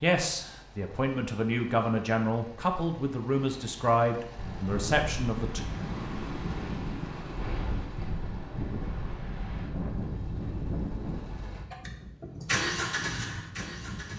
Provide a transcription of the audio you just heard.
Yes, the appointment of a new Governor-General, coupled with the rumours described and the reception of the